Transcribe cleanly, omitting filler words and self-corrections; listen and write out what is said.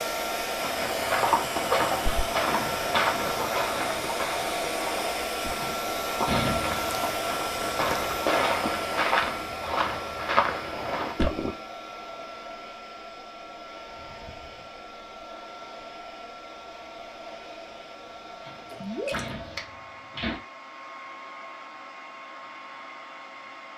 (no speech)